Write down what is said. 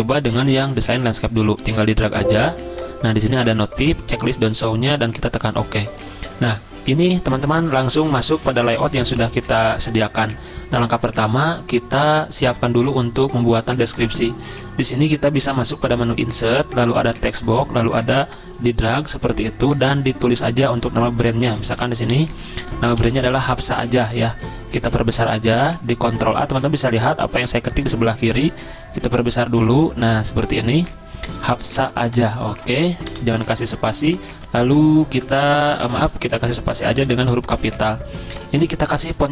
coba dengan yang desain landscape dulu, tinggal di drag aja. Nah, di sini ada notif, checklist don't show-nya, dan kita tekan OK. Nah, ini teman-teman langsung masuk pada layout yang sudah kita sediakan. Nah, langkah pertama kita siapkan dulu untuk pembuatan deskripsi. Di sini kita bisa masuk pada menu insert, lalu ada text box, lalu ada di drag seperti itu, dan ditulis aja untuk nama brandnya. Misalkan di sini nama brandnya adalah Hapsa aja ya. Kita perbesar aja, di Ctrl A teman-teman bisa lihat apa yang saya ketik di sebelah kiri. Kita perbesar dulu. Nah, seperti ini. Hapsa aja. Oke, jangan kasih spasi. Lalu kita kita kasih spasi aja dengan huruf kapital. Ini kita kasih font